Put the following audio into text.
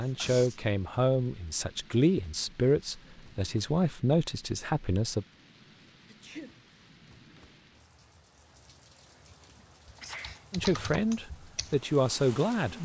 Sancho came home in such glee and spirits that his wife noticed his happiness. Sancho, friend, that you are so glad.